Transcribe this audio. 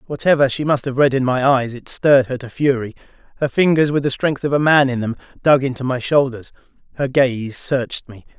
Whatever she must have read in my eyes, it stirred her to fury. Her fingers, with the strength of a man in them, dug into my shoulders. Her gaze searched me.